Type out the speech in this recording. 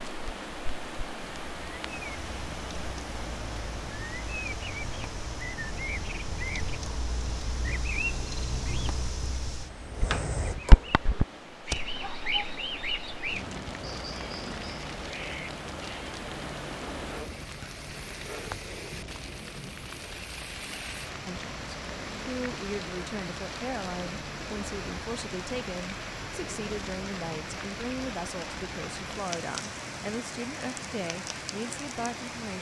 Returned to Fort Caroline, whence he had been forcibly taken, succeeded during the night in bringing the vessel to the coast of Florida, and the student of today needs the above information